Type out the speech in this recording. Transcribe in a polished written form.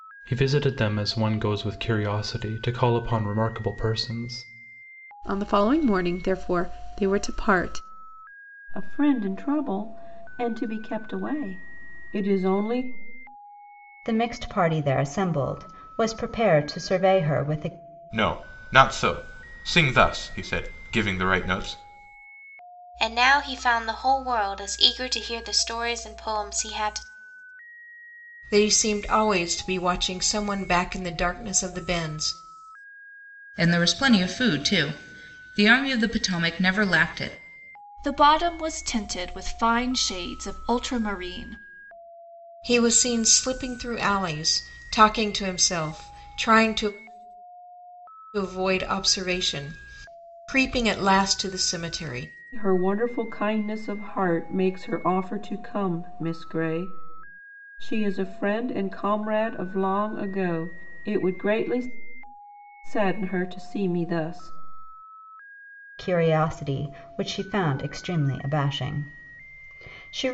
He visited them as one goes with curiosity to call upon remarkable persons. On the following morning, therefore, they were to part. A friend in trouble, and to be kept away. It is only... The mixed party there assembled was prepared to survey her with a... No, not so. Sing thus, he said, giving the right notes. And now he found the whole world as eager to hear the stories and poems he had to... They seemed always to be watching someone back in the darkness of the bends. And there was plenty of food, too. The Army of the Potomac never lacked it. The bottom was tinted with fine shades of ultramarine. He was seen slipping through alleys, talking to himself, trying to avoid observation, creeping at last to the cemetery. Her wonderful kindness of heart makes her offer to come, Miss Grey. She is a friend and comrade of long ago. It would greatly sadden her to see me thus. Curiosity, which she found extremely abashing. She